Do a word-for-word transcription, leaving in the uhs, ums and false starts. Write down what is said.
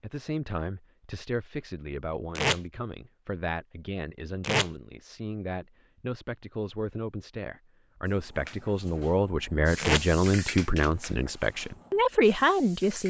At the same time, to stare fixedly about one is unbecoming, for that, again, is ungentlemanly, seeing that no spectacle is worth an open stare. Are no spectacles in the world which merit for the gentleman too pronounced an inspection? In every hand, you see.